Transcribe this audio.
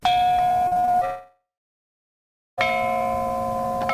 (no speech)